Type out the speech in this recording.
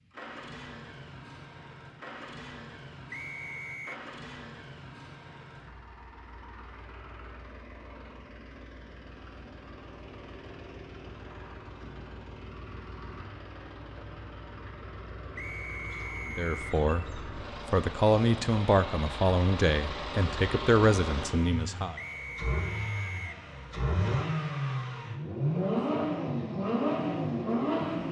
Therefore, for the colony to embark on the following day and take up their residence in Nima's Hive.